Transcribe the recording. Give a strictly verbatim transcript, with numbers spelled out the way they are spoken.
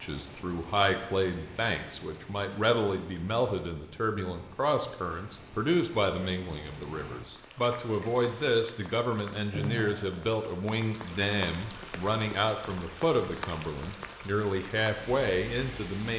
through high clay banks, which might readily be melted in the turbulent cross currents produced by the mingling of the rivers. But to avoid this, the government engineers have built a wing dam running out from the foot of the Cumberland, nearly halfway into the main